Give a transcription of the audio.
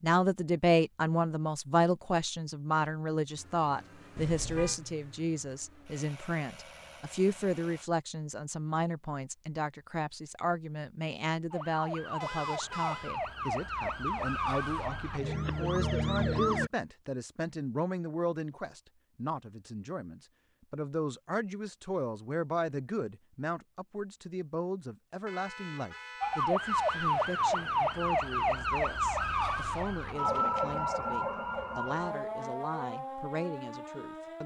Now that the debate on one of the most vital questions of modern religious thought, the historicity of Jesus, is in print, a few further reflections on some minor points in Dr. Crapsey's argument may add to the value of the published copy. Is it, haply, an idle occupation, or is the time ill spent that is spent in roaming the world in quest, not of its enjoyments, but of those arduous toils whereby the good mount upwards to the abodes of everlasting life? The difference between fiction and forgery is this. The former is what it claims to be. The latter is a lie parading as a truth.